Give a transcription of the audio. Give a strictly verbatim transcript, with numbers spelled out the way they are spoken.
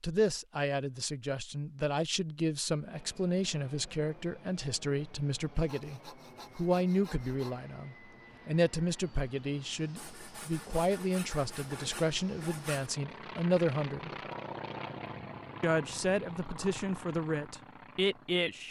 To this, I added the suggestion that I should give some explanation of his character and history to Mister Peggotty, who I knew could be relied on, and that to Mister Peggotty should be quietly entrusted the discretion of advancing another hundred. Judge said of the petition for the writ, "It is